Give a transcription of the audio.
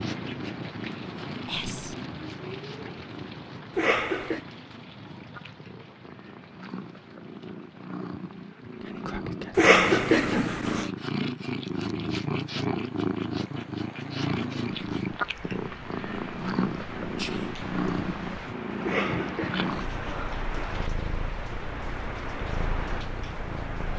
Yes. Danny Crockett got it.